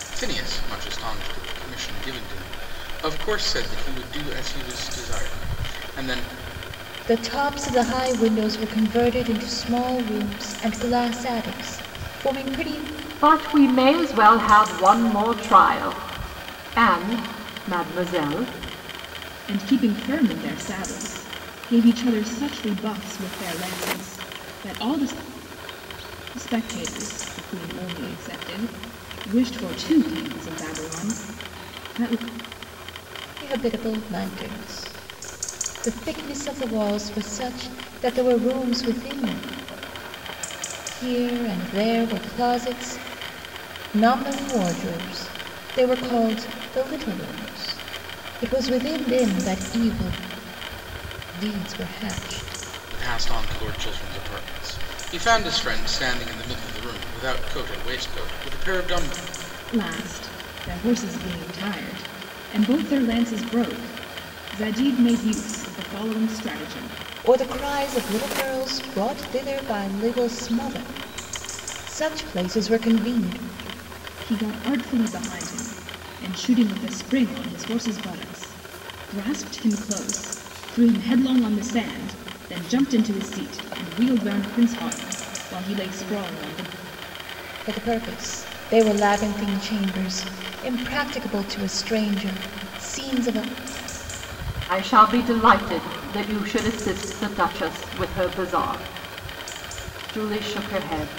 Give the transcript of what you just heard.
Phineas, much astonished at the commission given to him, of course said that he would do as he was desired, and then... The tops of the high windows were converted into small rooms and glass attics, forming pretty... But we may as well have one more trial. And, mademoiselle... And keeping firm in their saddles, gave each other such rebuffs with their lances, that all the spectators, the queen only excepted, wished for 2 kings of Babylon. That would... Habitable lanterns. The thickness of the walls was such that there were rooms within them. Here and there were closets, not many wardrobes. They were called the little rooms. It was within them that evil deeds were hatched. He passed on to Lord Chiltern's apartments. He found his friend standing in the middle of the room, without coat and waistcoat, with a pair of dumbbells. Last, their horses being tired, and both their lances broke, Zadig made use of the following stratagem. Or the cries of little girls brought thither by Ligel's mother. Such places were convened. He got artfully behind him, and shooting with a spring on his horse's buttocks, grasped him close, threw him headlong on the sand, then jumped into his seat and wheeled round Prince Hawk while he lay sprawling on the... For the purpose, they were labyrinthine chambers, impracticable to a stranger, scenes of a... I shall be delighted that you should assist the Duchess with her bazaar. Julie shook her head.